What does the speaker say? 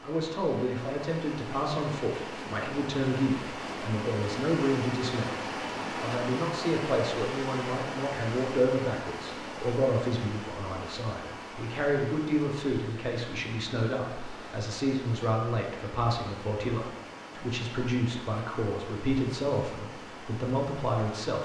I was told that if I attempted to pass on foot, my head would turn giddy, and that there was no room to dismount, and I did not see a place where anyone might not have walked over backwards, or gone off his move on either side. We carried a good deal of food in case we should be snowed up, as the season was rather late for passing the flotilla, which is produced by a cause repeated so often that the multiplier itself